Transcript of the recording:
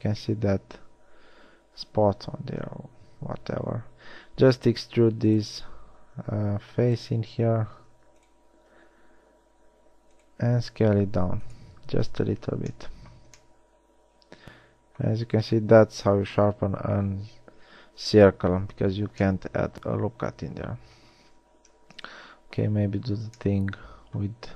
can see that spot on there or whatever. Just extrude this face in here and scale it down just a little bit. As you can see, that's how you sharpen a circle, because you can't add a loop cut in there. Okay, maybe do the thing with